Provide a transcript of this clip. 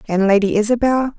And Lady Isabel,